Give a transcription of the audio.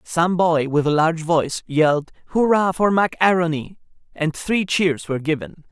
Some boy with a large voice yelled, "Hurrah for macaroni!" and 3 cheers were given.